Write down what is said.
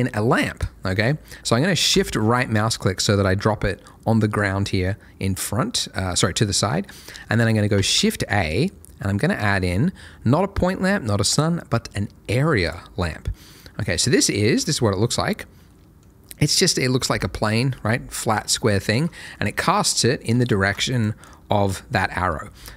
in a lamp, okay? So I'm going to shift right mouse click so that I drop it on the ground here in front, to the side. And then I'm going to go shift A, and I'm going to add in not a point lamp, not a sun, but an area lamp. Okay, so this is what it looks like. It looks like a plane, right? Flat square thing, and it casts it in the direction of that arrow.